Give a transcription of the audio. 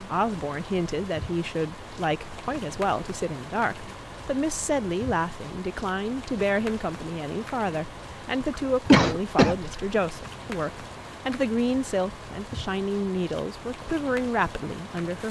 Osborne hinted that he should like quite as well to sit in the dark, but Miss Sedley, laughing, declined to bear him company any farther, and the two accordingly followed Mr. Joseph to work, and the green silk and the shining needles were quivering rapidly under her